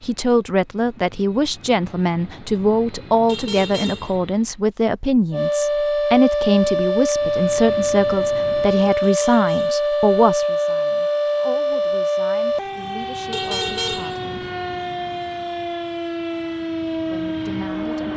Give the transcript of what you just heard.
He told Rattler that he wished gentlemen to vote all together in accordance with their opinions, and it came to be whispered in certain circles that he had resigned, or was resigning, or would resign the leadership of his party. When demanded and